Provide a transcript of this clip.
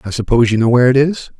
I suppose you know where it is?